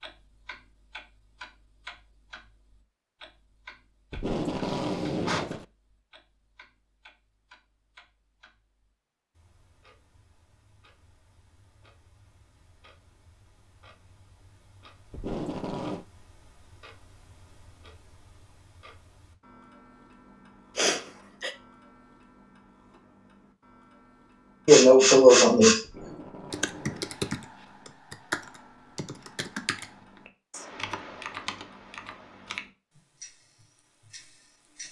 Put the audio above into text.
No pillows on me.